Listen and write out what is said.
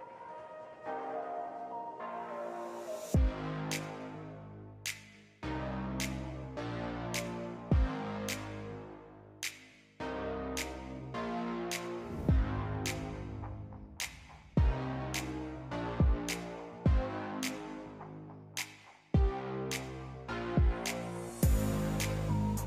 (no speech)